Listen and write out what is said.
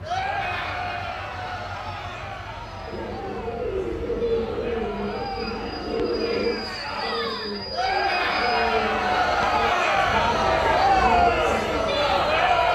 (no speech)